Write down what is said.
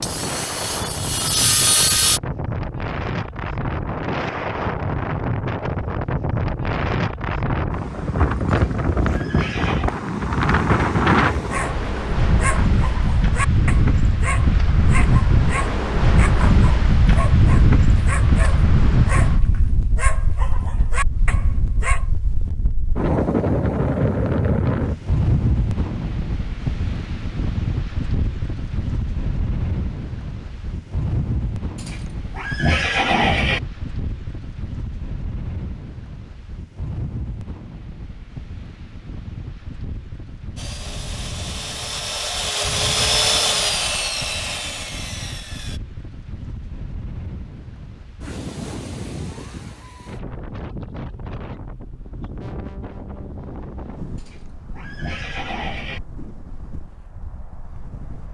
(no speech)